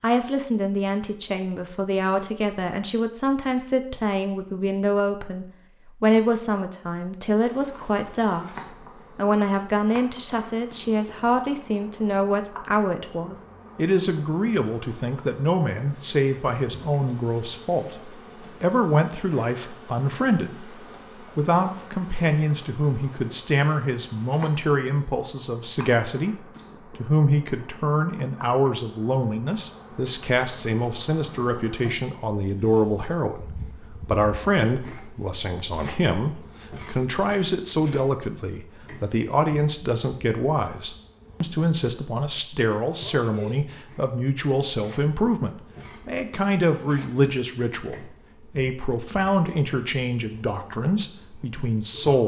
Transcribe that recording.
I have listened in the antechamber for the hour together, and she would sometimes sit playing with the window open, when it was summer time, till it was quite dark; and when I have gone in to shut it, she has hardly seemed to know what hour it was. It is agreeable to think that no man, save by his own gross fault, ever went through life unfriended, without companions to whom he could stammer his momentary impulses of sagacity, to whom he could turn in hours of loneliness. This casts a most sinister reputation on the adorable heroine, but our friend, blessings on him, contrives it so delicately that the audience doesn't get wise, to insist upon a sterile ceremony of mutual self-improvement, a kind of religious ritual, a profound interchange of doctrines between soul